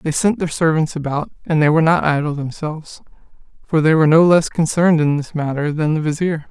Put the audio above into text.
They sent their servants about, and they were not idle themselves, for they were no less concerned in this matter than the vizier.